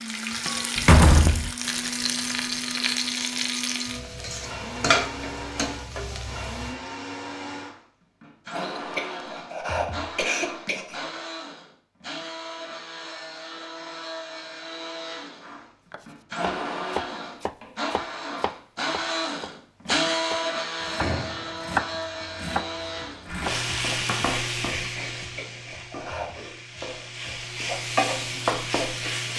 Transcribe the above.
(no speech)